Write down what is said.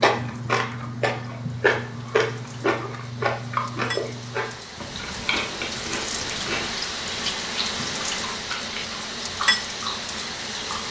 (no speech)